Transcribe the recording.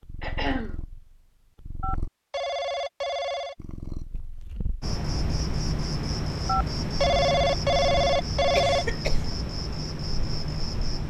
(no speech)